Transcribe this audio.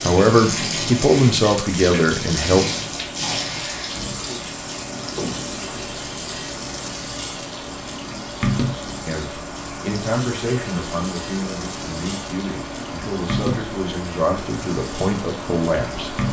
However, he pulled himself together and held in conversation upon the theme of unique beauty until the subject was exhausted to the point of collapse.